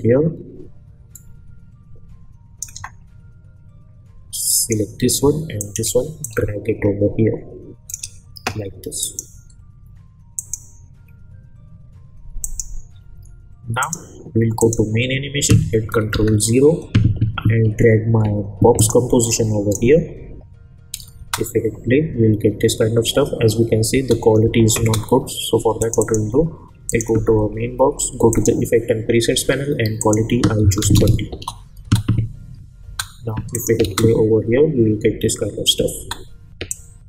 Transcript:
select this one and this one, drag it over here like this. Now we'll go to main animation, hit Ctrl 0 and drag my box composition over here. If we hit play, we'll get this kind of stuff. As we can see, the quality is not good, so for that what we'll do, we'll go to our main box, go to the effect and presets panel, and quality I'll choose 20. Now if we hit play over here, we will get this kind of stuff.